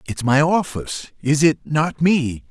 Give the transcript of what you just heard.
It's my office. Is it not me?